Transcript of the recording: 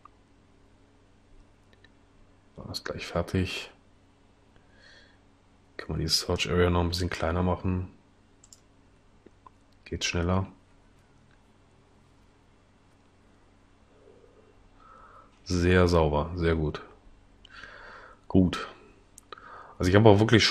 So, ist gleich fertig. Kann man die Search Area noch ein bisschen kleiner machen. Geht schneller. Sehr sauber, sehr gut. Gut. Also ich habe auch wirklich